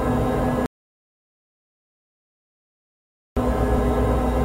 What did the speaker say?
(no speech)